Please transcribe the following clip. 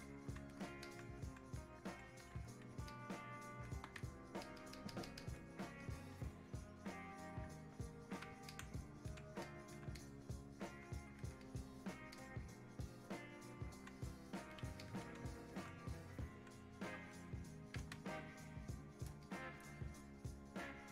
(no speech)